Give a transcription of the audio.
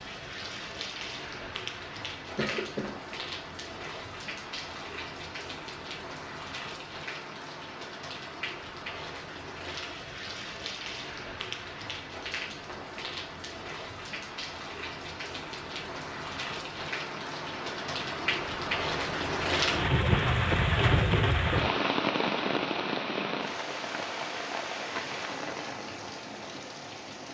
(no speech)